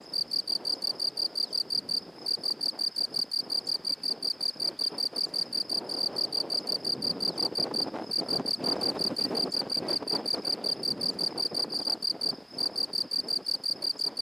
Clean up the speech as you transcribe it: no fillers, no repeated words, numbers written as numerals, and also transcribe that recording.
(no speech)